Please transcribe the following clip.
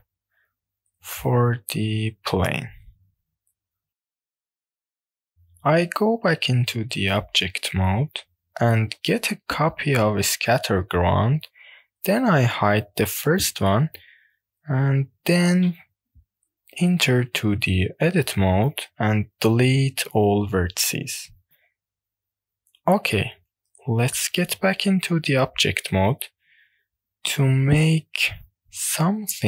for the plane. I go back into the object mode and get a copy of scatter ground. Then I hide the first one and then enter to the edit mode and delete all vertices. Okay, let's get back into the object mode to make something